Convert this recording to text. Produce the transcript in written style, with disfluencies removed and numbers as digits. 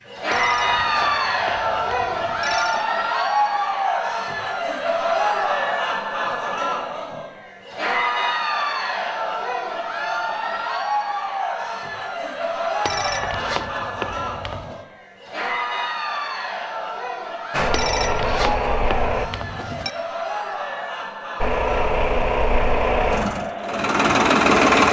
(no speech)